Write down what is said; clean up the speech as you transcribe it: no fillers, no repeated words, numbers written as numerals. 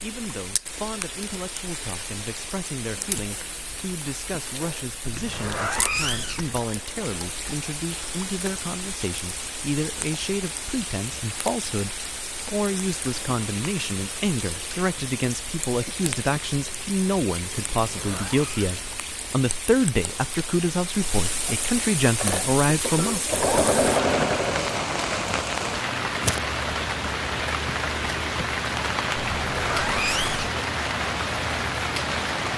Even those fond of intellectual talk and of expressing their feelings to discuss Russia's position at the time involuntarily introduced into their conversation either a shade of pretense and falsehood, or useless condemnation and anger directed against people accused of actions no one could possibly be guilty of. On the third day after Kutuzov's report, a country gentleman arrived from Moscow.